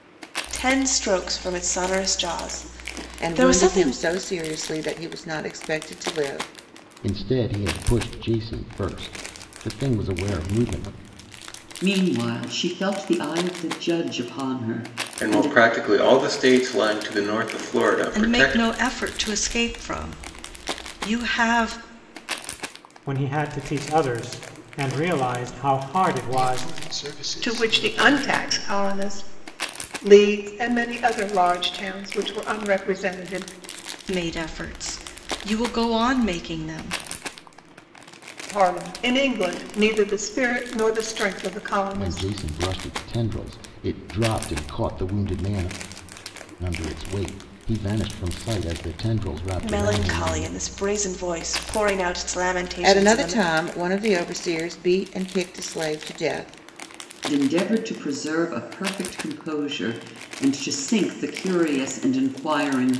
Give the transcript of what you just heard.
10 strokes from its sonorous jaws. And wounded him so seriously that he was not expected to live. Instead, he had pushed Jason first. The thing was aware of movement. Meanwhile, she felt the eye of the judge upon her. And while practically all the states lying to the north of Florida and make no effort to escape from, you have... When he had to teach others and realized how hard it was, to which the untaxed colonists, Leeds, and many other large towns which were unrepresented, made efforts. You will go on making them. Harlem. In England, neither the spirit nor the strength of the colonists. When Jason brushed its tendrils, it dropped and caught the wounded man. Under its weight, he vanished from sight as the tendrils wrapped around him. Melancholy in this brazen voice, pouring out its lamentations. At another time, one of the overseers beat and kicked a slave to death. Endeavored to preserve a perfect composure and to sink the curious and inquiring